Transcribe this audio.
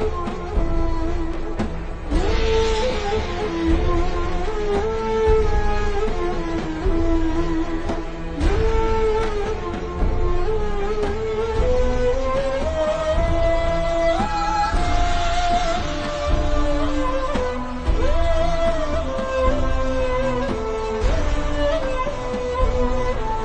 (no speech)